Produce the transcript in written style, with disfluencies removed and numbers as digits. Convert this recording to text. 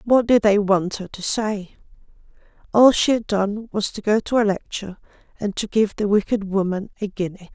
What did they want her to say? All she had done was to go to a lecture and to give the wicked woman a guinea.